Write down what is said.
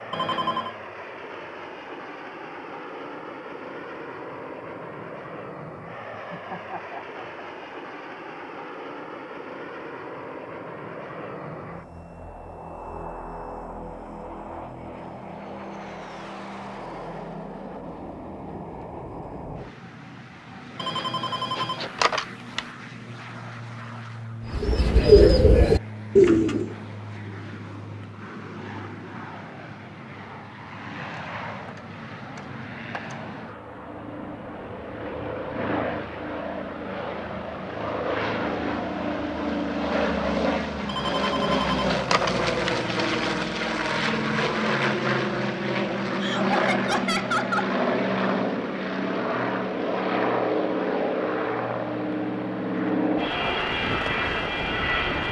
(no speech)